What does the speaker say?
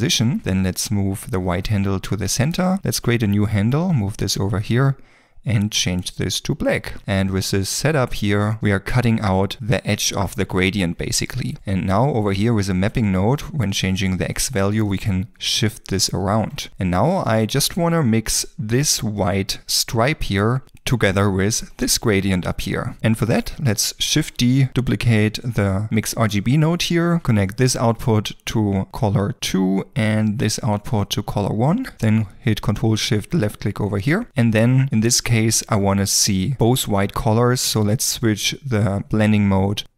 position. Then let's move the white handle to the center. Let's create a new handle, move this over here, and change this to black. And with this setup here, we are cutting out the edge of the gradient basically. And now over here with the mapping node, when changing the X value, we can shift this around. And now I just want to mix this white stripe here together with this gradient up here. And for that, let's Shift D, duplicate the Mix RGB node here, connect this output to color 2 and this output to color 1. Then hit Ctrl Shift left click over here. And then in this case, I want to see both white colors. So let's switch the blending mode